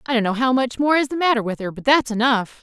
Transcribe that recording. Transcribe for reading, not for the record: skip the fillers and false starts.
I don't know how much more is the matter with her, but that's enough.